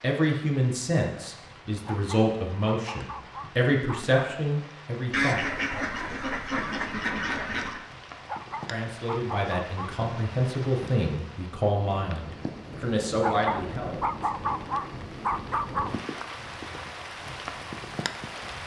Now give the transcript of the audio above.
Every human sense is the result of motion. Every perception, every thought. Translated by that incomprehensible thing we call mind. And is so widely held.